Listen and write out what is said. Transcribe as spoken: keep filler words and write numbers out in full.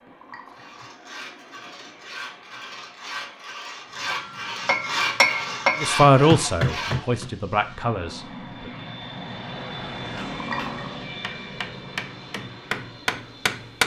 Was fired also and hoisted the black colours.